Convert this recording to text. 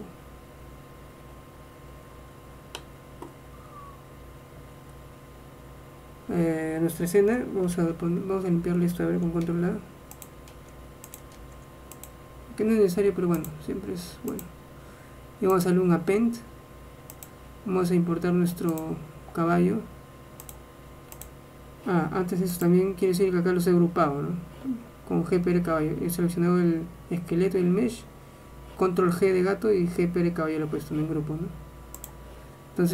Nuestra escena, vamos a limpiarle esto, a ver, con control A, que no es necesario, pero bueno, siempre es bueno. Y vamos a darle un append, vamos a importar nuestro caballo. Antes de eso también quiere decir que acá los he agrupado, ¿no? Con GPR caballo, he seleccionado el esqueleto y el mesh, control G de gato y GPR caballo lo he puesto en grupo, ¿no?